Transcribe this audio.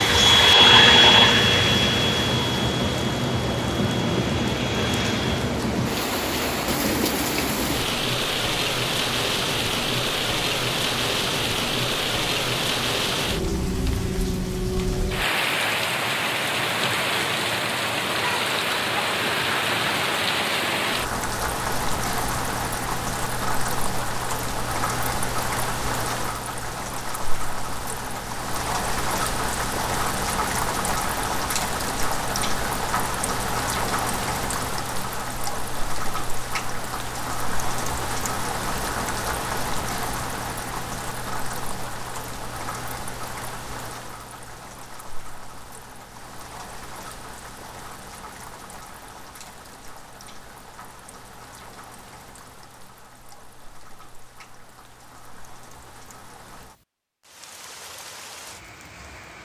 (no speech)